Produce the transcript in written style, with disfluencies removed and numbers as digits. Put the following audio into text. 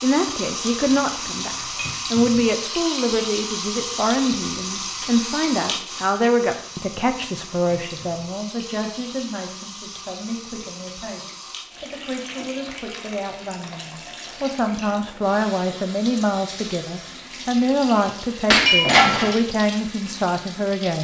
In that case he could not come back, and would be at full liberty to visit foreign kingdoms and find out how they were going. To catch this ferocious animal the judges and matrons would suddenly quicken their pace, but the creature would as quickly outrun them, or sometimes fly away for many miles together and then alight to take food until we came within sight of her again.